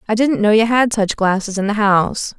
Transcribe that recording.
I didn't know you had such glasses in the house.